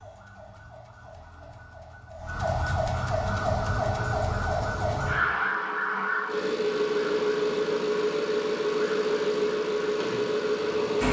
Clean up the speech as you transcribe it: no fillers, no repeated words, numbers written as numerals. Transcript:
(no speech)